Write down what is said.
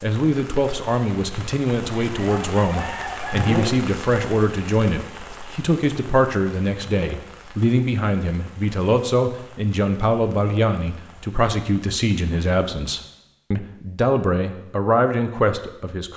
As Louis XII's army was continuing its way towards Rome, and he received a fresh order to join it, he took his departure the next day, leaving behind him Vitellozzo and Gianpaolo Bagliani to prosecute the siege in his absence. D'Albret arrived in quest of his